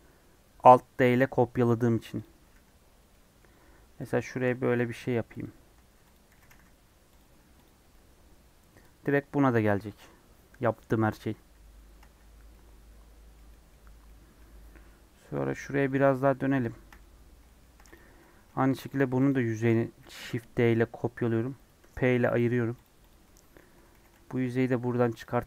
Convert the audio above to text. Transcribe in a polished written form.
Alt D ile kopyaladığım için. Mesela şuraya böyle bir şey yapayım. Direkt buna da gelecek. Yaptığım her şey. Sonra şuraya biraz daha dönelim. Aynı şekilde bunun da yüzeyini Shift D ile kopyalıyorum. P ile ayırıyorum. Bu yüzeyi de buradan çıkart